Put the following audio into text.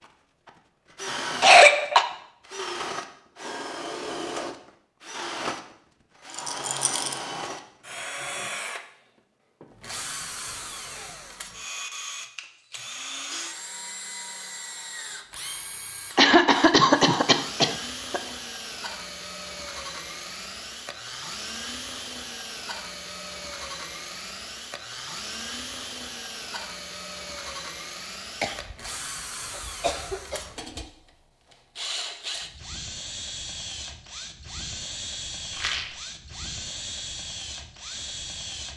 (no speech)